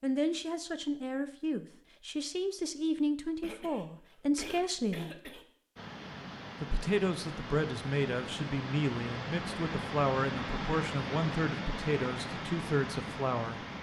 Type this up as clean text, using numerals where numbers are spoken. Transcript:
And then she has such an air of youth. She seems this evening 24, and scarcely that. The potatoes that the bread is made of should be mealy and mixed with the flour in the proportion of 1/3 of potatoes to 2/3 of flour.